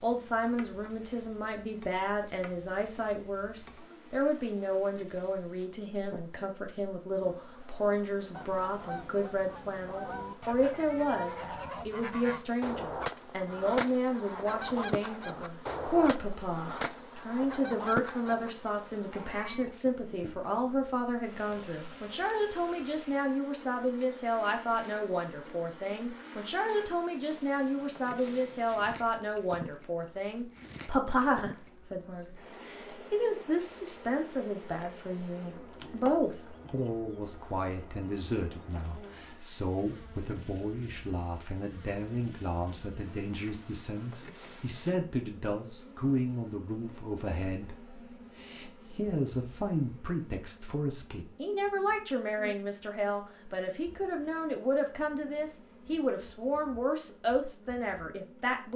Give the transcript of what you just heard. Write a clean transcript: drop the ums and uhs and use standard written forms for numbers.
Old Simon's rheumatism might be bad and his eyesight worse. There would be no one to go and read to him and comfort him with little porringers of broth and good red flannel. Or if there was, it would be a stranger, and the old man would watch in vain for her. Poor Papa! Trying to divert her mother's thoughts into compassionate sympathy for all her father had gone through. When Charlotte told me just now you were sobbing, Miss Hill, I thought no wonder, poor thing. When Charlotte told me just now you were sobbing, Miss Hill, I thought no wonder, poor thing. Papa, said Margaret, it is this suspense that is bad for you. Both. All was quiet and deserted now. So, with a boyish laugh and a daring glance at the dangerous descent, he said to the doves cooing on the roof overhead, "Here's a fine pretext for escape." He never liked your marrying, Mr. Hill, but if he could have known it would have come to this, he would have sworn worse oaths than ever, if that